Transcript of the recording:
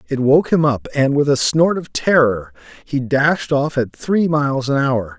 It woke him up, and with a snort of terror, he dashed off at 3 miles an hour.